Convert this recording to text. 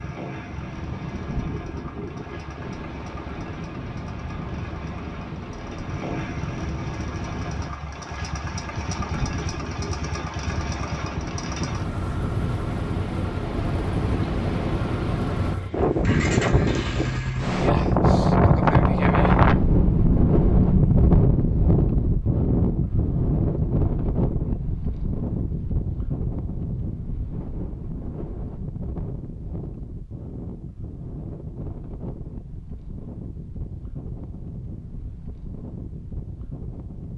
(no speech)